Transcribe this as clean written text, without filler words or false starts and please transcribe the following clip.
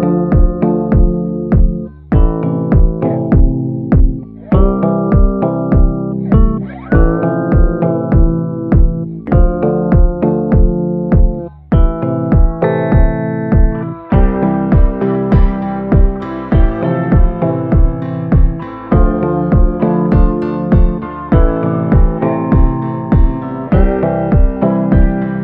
(no speech)